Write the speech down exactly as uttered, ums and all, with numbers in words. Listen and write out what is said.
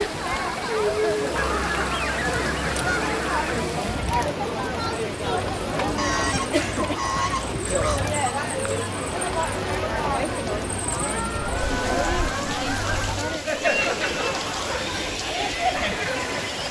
(no speech)